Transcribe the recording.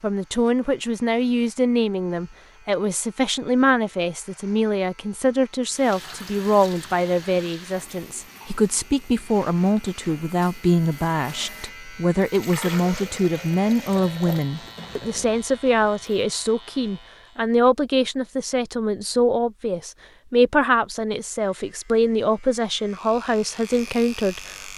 From the tone which was now used in naming them, it was sufficiently manifest that Amelia considered herself to be wronged by their very existence. He could speak before a multitude without being abashed, whether it was a multitude of men or of women. But the sense of reality is so keen, and the obligation of the settlement so obvious, may perhaps in itself explain the opposition Hull House has encountered